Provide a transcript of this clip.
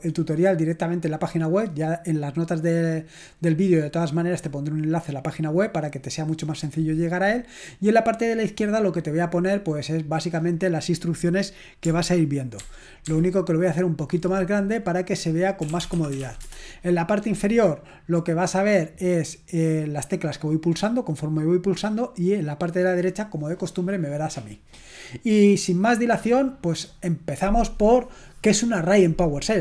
el tutorial directamente en la página web. Ya en las notas del vídeo de todas maneras te pondré un enlace a la página web para que te sea mucho más sencillo llegar a él. Y en la parte de la izquierda lo que te voy a poner pues es básicamente las instrucciones que vas a ir viendo. Lo único que lo voy a hacer un poquito más grande para que se vea con más comodidad. En la parte inferior lo que vas a ver es las teclas que voy pulsando conforme voy pulsando, y en la parte de la derecha, como de costumbre, me verás a mí. Y sin más dilación, pues empezamos por qué es un array en PowerShell.